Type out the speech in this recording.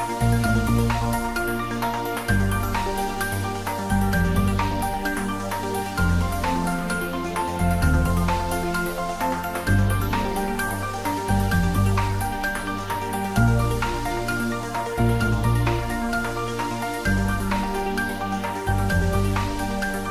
(no speech)